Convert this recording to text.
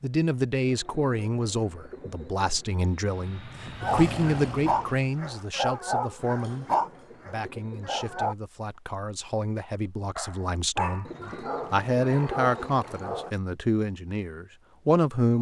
The din of the day's quarrying was over, the blasting and drilling, the creaking of the great cranes, the shouts of the foreman, backing and shifting of the flat cars hauling the heavy blocks of limestone. I had entire confidence in the two engineers, one of whom